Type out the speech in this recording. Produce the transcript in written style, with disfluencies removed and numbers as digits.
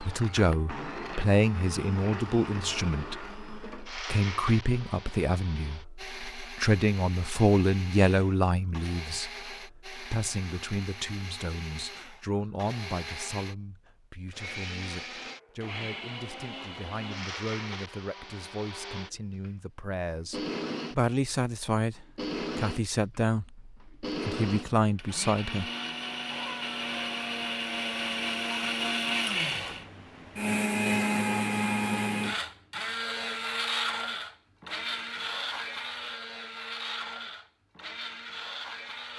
Little Joe, playing his inaudible instrument, came creeping up the avenue, treading on the fallen yellow lime leaves, passing between the tombstones, drawn on by the solemn, beautiful music. Joe heard indistinctly behind him the droning of the rector's voice continuing the prayers. Badly satisfied, Kathy sat down, and he reclined beside her.